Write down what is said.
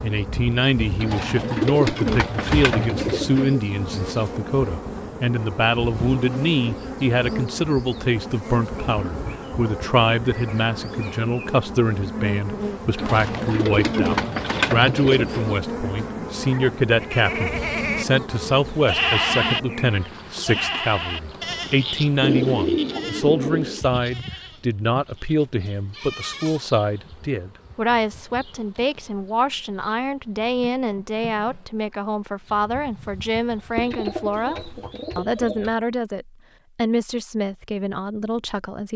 In 1890 he was shifted north to take the field against the Sioux Indians in South Dakota, and in the Battle of Wounded Knee he had a considerable taste of burnt powder, where the tribe that had massacred General Custer and his band was practically wiped out. Graduated from West Point, senior cadet captain, sent to Southwest as second lieutenant, 6th Cavalry. 1891. The soldiering side did not appeal to him, but the school side did. Would I have swept and baked and washed and ironed day in and day out to make a home for Father and for Jim and Frank and Flora? Well, that doesn't matter, does it? And Mr. Smith gave an odd little chuckle as he